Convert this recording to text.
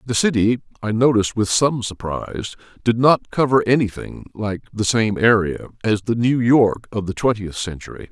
The city, I noticed with some surprise, did not cover anything like the same area as the New York of the 20th century.